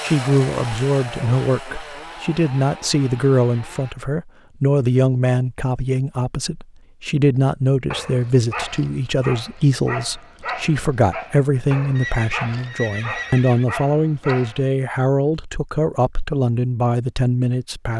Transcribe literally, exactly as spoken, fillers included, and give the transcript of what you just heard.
She grew absorbed in her work. She did not see the girl in front of her, nor the young man copying opposite. She did not notice their visits to each other's easels. She forgot everything in the passion of drawing. And on the following Thursday, Harold took her up to London by the ten minutes past